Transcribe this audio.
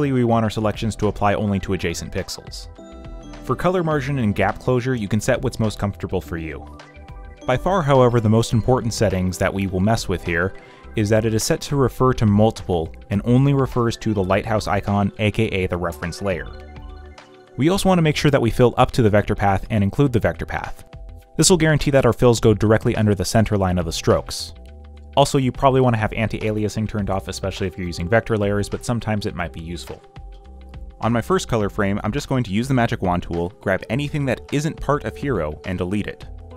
we want our selections to apply only to adjacent pixels. For color margin and gap closure, you can set what's most comfortable for you. By far, however, the most important settings that we will mess with here is that it is set to refer to multiple and only refers to the lighthouse icon, aka the reference layer. We also want to make sure that we fill up to the vector path and include the vector path. This will guarantee that our fills go directly under the center line of the strokes. Also, you probably want to have anti-aliasing turned off, especially if you're using vector layers, but sometimes it might be useful. On my first color frame, I'm just going to use the magic wand tool, grab anything that isn't part of Hero, and delete it.